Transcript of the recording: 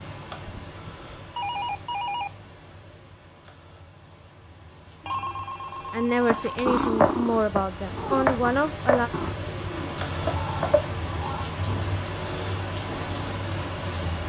And never say anything more about that. On one of Allah